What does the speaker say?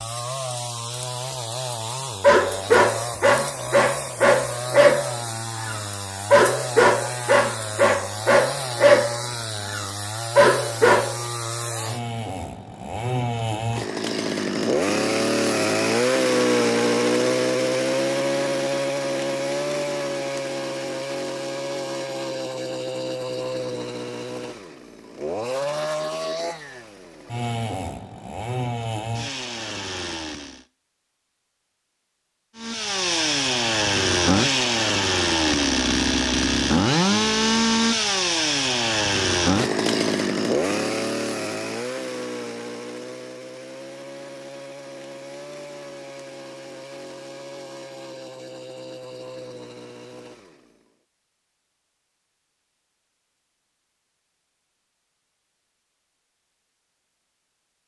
(no speech)